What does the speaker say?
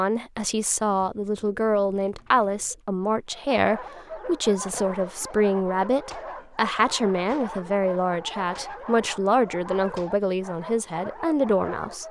as he saw the little girl named Alice, a March hare, which is a sort of spring rabbit, a Hatcher man with a very large hat, much larger than Uncle Wiggily's on his head, and a Dormouse.